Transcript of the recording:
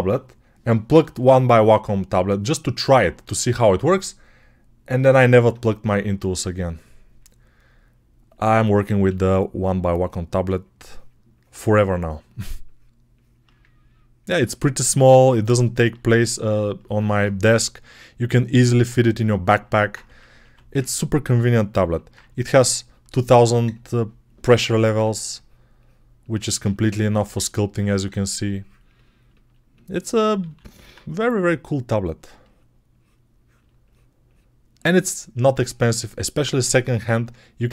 tablet and plugged one by Wacom tablet just to try it, to see how it works, and then I never plugged my Intuos again. I'm working with the one by Wacom tablet forever now. Yeah, it's pretty small, it doesn't take place on my desk, you can easily fit it in your backpack. It's super convenient tablet. It has 2000 pressure levels, which is completely enough for sculpting, as you can see. It's a very, very cool tablet. And it's not expensive, especially second hand. You